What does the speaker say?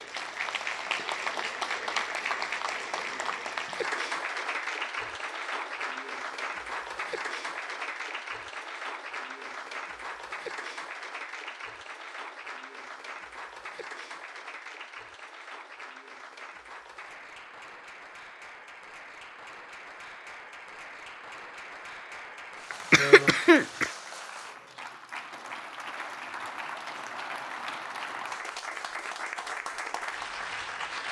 (no speech)